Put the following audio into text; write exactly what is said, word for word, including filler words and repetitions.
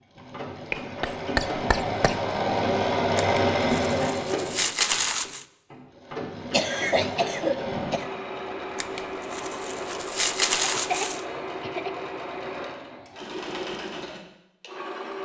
(no speech)